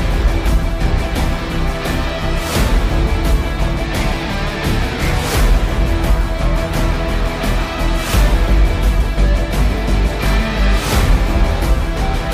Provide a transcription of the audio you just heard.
(no speech)